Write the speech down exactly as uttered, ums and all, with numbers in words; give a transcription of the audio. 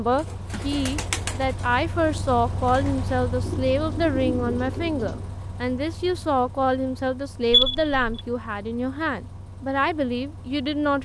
He that I first saw called himself the slave of the ring on my finger, and this you saw called himself the slave of the lamp you had in your hand. But I believe you did not